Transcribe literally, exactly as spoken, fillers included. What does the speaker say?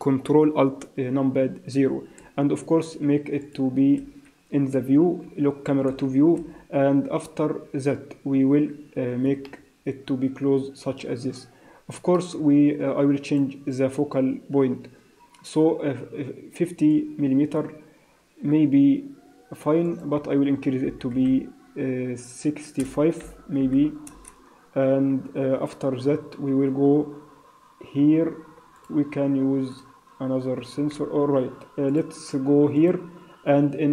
control alt numpad zero, and of course make it to be in the view, lock camera to view, and after that we will uh, make it to be closed such as this. Of course we uh, I will change the focal point, so uh, fifty millimeter may be fine, but I will increase it to be uh, sixty-five maybe, and uh, after that we will go here. We can use another sensor. All right, uh, let's go here, and in